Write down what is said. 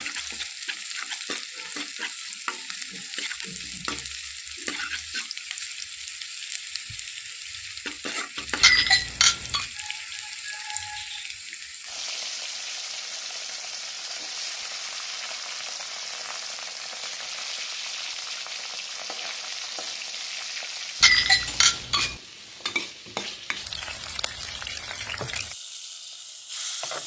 (no speech)